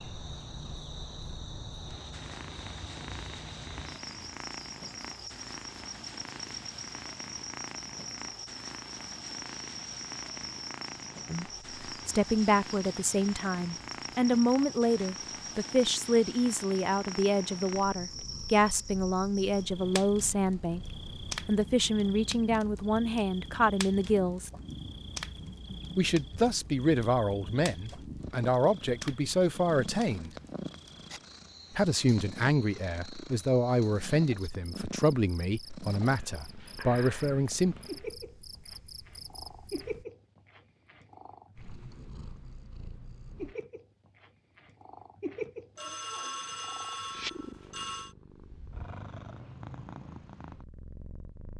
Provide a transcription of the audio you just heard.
stepping backward at the same time, and a moment later, the fish slid easily out of the edge of the water, gasping along the edge of a low sandbank, and the fisherman reaching down with one hand caught him in the gills. We should thus be rid of our old men, and our object would be so far attained. Had assumed an angry air, as though I were offended with him for troubling me on a matter by referring simply...